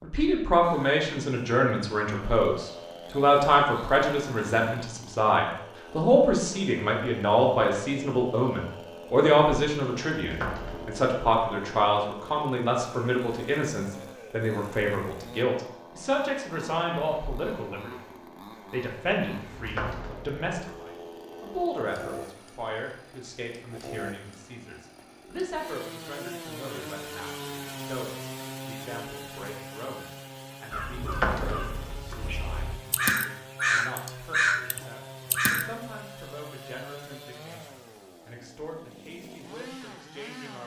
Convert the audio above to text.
Repeated proclamations and adjournments were interposed, to allow time for prejudice and resentment to subside. The whole proceeding might be annulled by a seasonable omen, or the opposition of a tribune, and such popular trials were commonly less formidable to innocence than they were favorable to guilt. The subjects had resigned all political liberty. They defended freedom of domestic life. A bolder effort was required to escape from the tyranny of the Caesars. This effort was rendered familiar by the past. Notice the example of brave Rome, and the people of suicide, and not perfectly sometimes provoke a generous indignation and extort the hasty wish for exchanging our